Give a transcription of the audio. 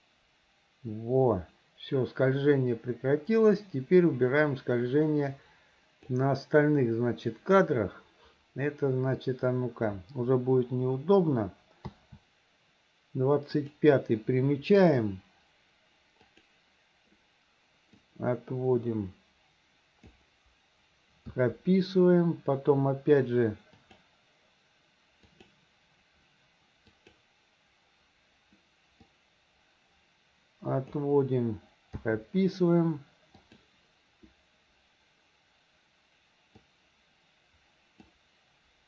Во, все, скольжение прекратилось. Теперь убираем скольжение на остальных, значит, кадрах. Это значит, а ну-ка, уже будет неудобно. 25-й примечаем. Отводим. Прописываем. Потом опять же отводим. Прописываем.